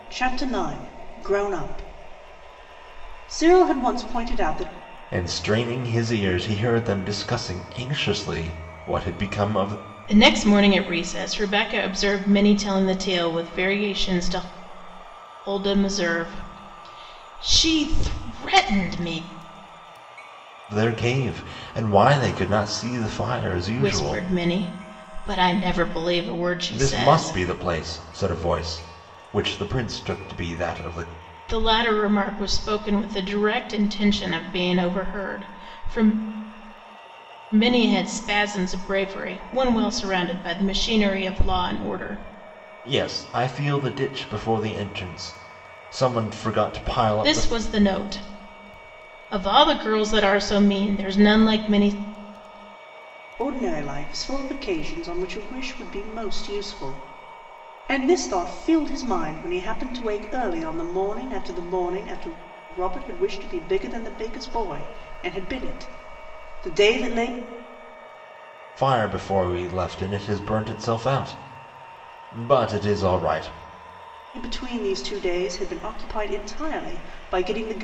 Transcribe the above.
Chapter 9. Grown Up. Cyril had once pointed out that, and straining his ears he heard them discussing anxiously what had become of... The next morning at recess, Rebecca observed Minnie telling the tale with variations to Huldah Meserve. She threatened me. Their cave, and why they could not see the fire as usual, whispered Minnie. But I never believe a word she says. This must be the place, said a voice, which the prince took to be that of the... The latter remark was spoken with the direct intention of being overheard, for Minnie had spasms of bravery, when well surrounded by the machinery of law and order. Yes, I feel the ditch before the entrance. Someone forgot to pile up... This was the note. Of all the girls that are so mean, there's none like Minnie. Ordinary life is full of occasions on which a wish would be most useful. And this thought filled his mind when he happened to wake early on the morning after Robert had wished to be bigger than the baker's boy, and had been it. The day that lay fire before we left, and it has burnt itself out. But it is all right. Between these 2 days had been occupied entirely by getting the